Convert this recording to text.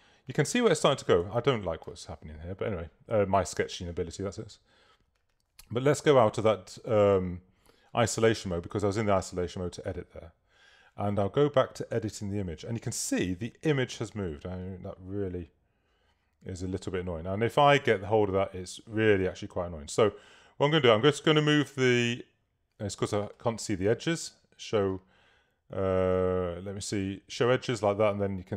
You can see where it's starting to go. I don't like what's happening here, but anyway, my sketching ability, that's it. But let's go out of that isolation mode, because I was in the isolation mode to edit there. And I'll go back to editing the image. And you can see the image has moved. That really is a little bit annoying. And if I get hold of that, it's really actually quite annoying. So what I'm going to do, I'm just going to move the... It's because I can't see the edges. Let me see. Show edges like that, and then you can